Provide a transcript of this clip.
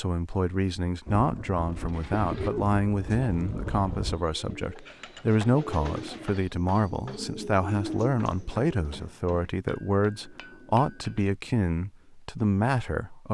also employed reasonings not drawn from without, but lying within the compass of our subject. There is no cause for thee to marvel, since thou hast learned on Plato's authority that words ought to be akin to the matter